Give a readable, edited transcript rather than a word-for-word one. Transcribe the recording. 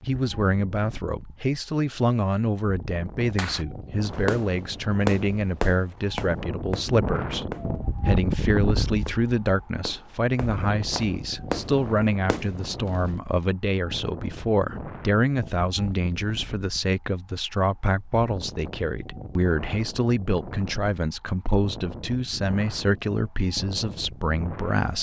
He was wearing a bathrobe, hastily flung on over a damp bathing suit, his bare legs terminating in a pair of disreputable slippers. Heading fearlessly through the darkness, fighting the high seas, still running after the storm of a day or so before, daring 1,000 dangers for the sake of the straw-packed bottles they carried. Weird, hastily built contrivance composed of 2 semicircular pieces of spring brass,